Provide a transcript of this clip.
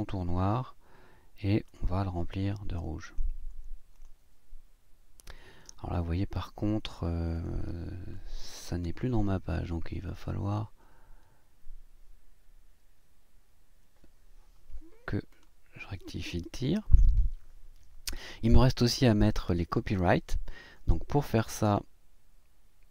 contour noir et on va le remplir de rouge. Alors là vous voyez par contre ça n'est plus dans ma page, donc il va falloir que je rectifie le tir. Il me reste aussi à mettre les copyrights. Donc pour faire ça,